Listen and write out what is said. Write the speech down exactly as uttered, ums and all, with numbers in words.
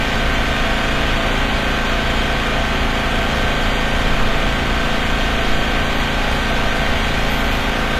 (no speech)